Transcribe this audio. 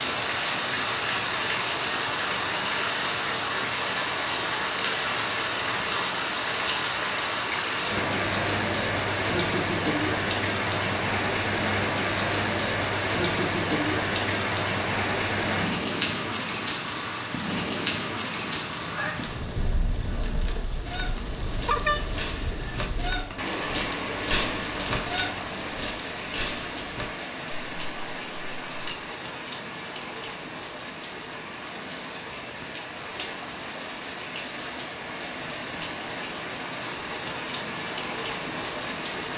(no speech)